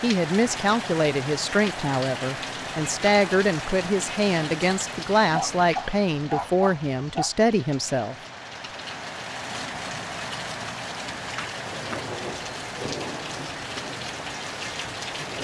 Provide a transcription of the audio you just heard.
He had miscalculated his strength, however, and staggered and put his hand against the glass-like pane before him to steady himself.